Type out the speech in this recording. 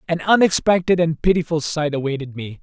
An unexpected and pitiful sight awaited me.